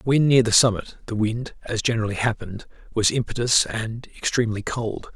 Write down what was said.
When near the summit, the wind, as generally happened, was impetuous and extremely cold.